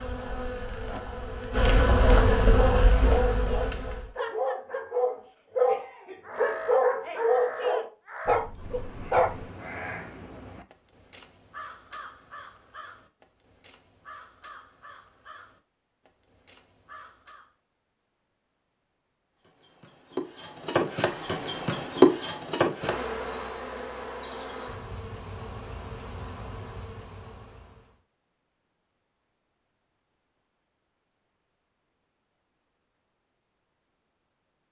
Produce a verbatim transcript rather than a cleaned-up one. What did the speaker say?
(no speech)